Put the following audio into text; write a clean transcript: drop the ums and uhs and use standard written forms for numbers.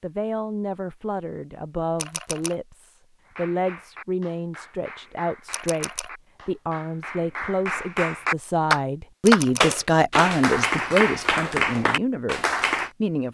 The veil never fluttered above the lips. The legs remained stretched out straight. The arms lay close against the side. I believe that Sky Island is the greatest country in the universe, meaning of